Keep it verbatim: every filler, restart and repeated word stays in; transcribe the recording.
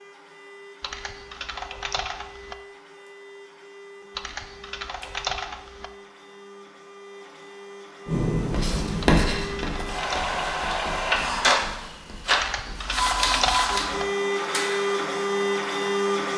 (no speech)